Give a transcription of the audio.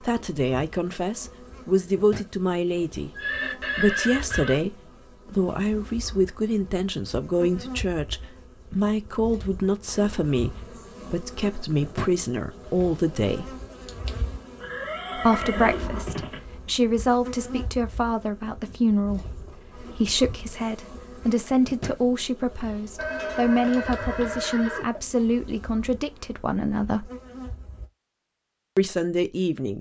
Saturday, I confess, was devoted to my lady, but yesterday, though I rose with good intentions of going to church, my cold would not suffer me, but kept me prisoner all the day. After breakfast, she resolved to speak to her father about the funeral. He shook his head and assented to all she proposed, though many of her propositions absolutely contradicted one another. Every Sunday evening,